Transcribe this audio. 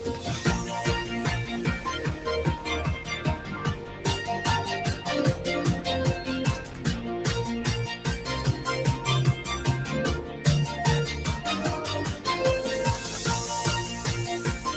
(no speech)